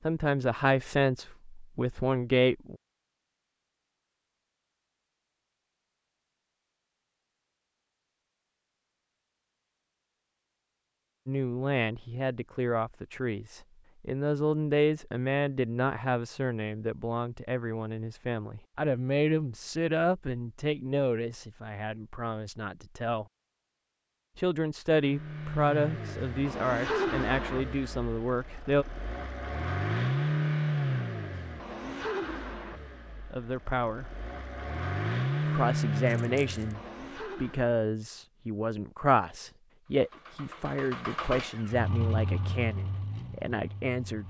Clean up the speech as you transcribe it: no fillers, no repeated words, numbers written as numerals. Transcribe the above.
Sometimes a high fence with one gate new land, he had to clear off the trees. In those olden days, a man did not have a surname that belonged to everyone in his family. I'd have made him sit up and take notice if I hadn't promised not to tell. Children study products of these arts and actually do some of the work of their power. Cross-examination, because he wasn't cross. Yet he fired the questions at me like a cannon, and I answered